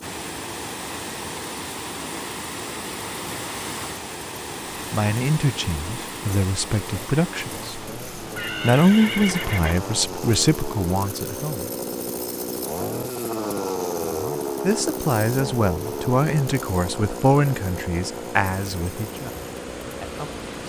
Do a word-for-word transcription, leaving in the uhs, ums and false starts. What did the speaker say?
by an interchange of their respective productions. Not only for the supply of reciprocal wants at home, this applies as well to our intercourse with foreign countries as with each other.